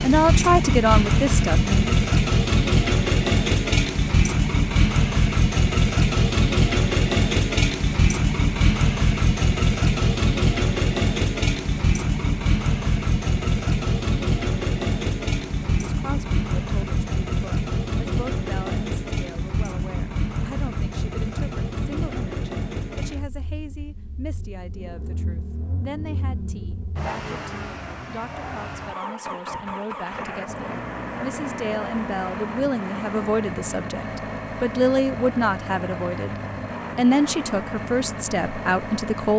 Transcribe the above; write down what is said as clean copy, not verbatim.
and I'll try to get on with this stuff. It was Crosby who had told her to read the book, as both Belle and Mrs. Gale were well aware. I don't think she could interpret a single image, but she has a hazy, misty idea of the truth. Then they had tea, and after tea, Dr. Cox got on his horse and rode back to Guestwick. Mrs. Dale and Belle would willingly have avoided the subject, but Lily would not have it avoided. And then she took her first step out into the cold